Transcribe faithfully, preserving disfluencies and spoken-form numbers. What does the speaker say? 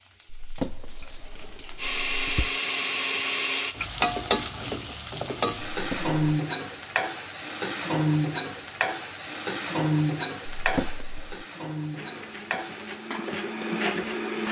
(no speech)